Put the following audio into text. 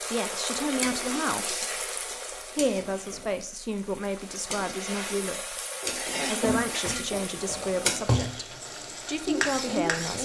Yes, she turned me out of the house. Here, Basil's face assumed what may be described as an ugly look, as though anxious to change a disagreeable subject. Do you think Derby Hale and I